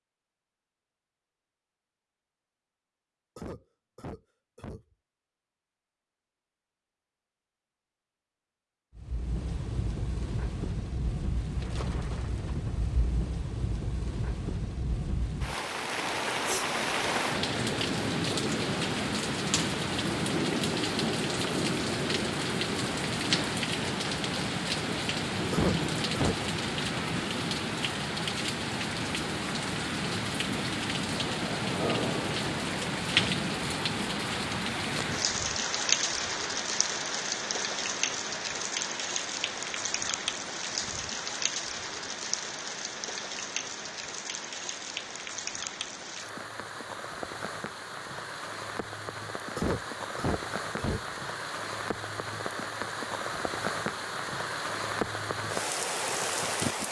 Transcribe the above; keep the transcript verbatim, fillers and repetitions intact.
(no speech)